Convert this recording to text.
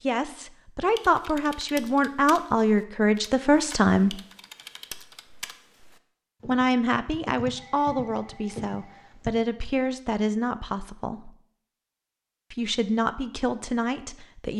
Yes, but I thought perhaps you had worn out all your courage the first time. When I am happy, I wish all the world to be so, but it appears that is not possible. If you should not be killed tonight, that